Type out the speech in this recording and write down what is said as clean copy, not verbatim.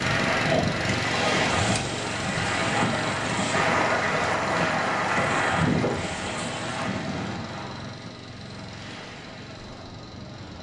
(no speech)